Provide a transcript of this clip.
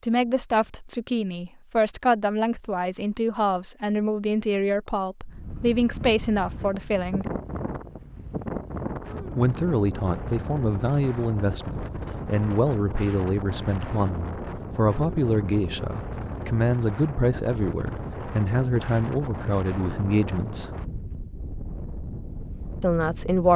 To make the stuffed zucchini, first cut them lengthwise in 2 halves and remove the interior pulp, leaving space enough for the filling. When thoroughly taught, they form a valuable investment and well repay the labor spent upon them, for a popular geisha commands a good price everywhere and has her time overcrowded with engagements. Hazelnuts in